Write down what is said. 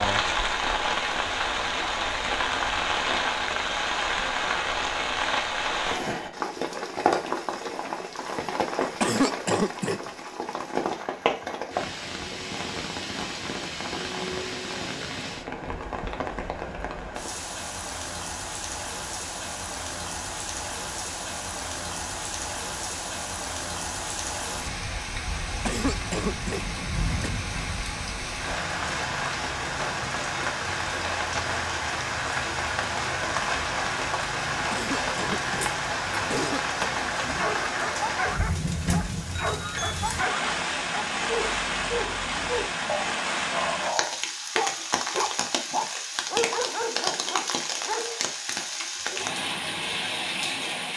(no speech)